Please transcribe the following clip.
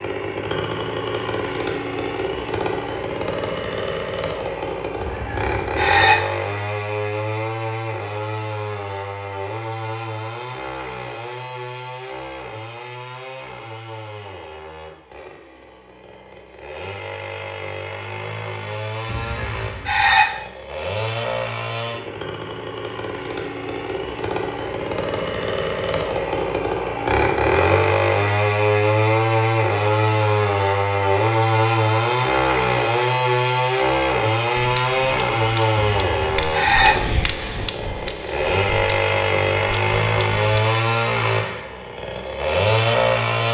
(no speech)